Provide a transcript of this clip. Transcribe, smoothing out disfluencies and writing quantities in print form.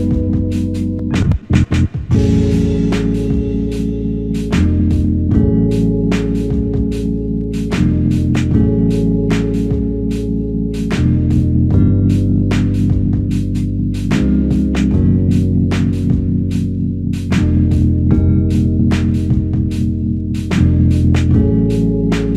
(no speech)